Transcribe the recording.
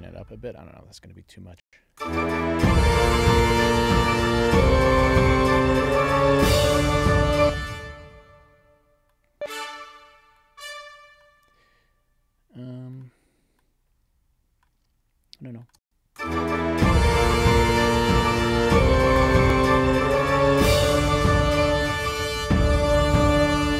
it up a bit. I don't know if that's going to be too much. I don't know.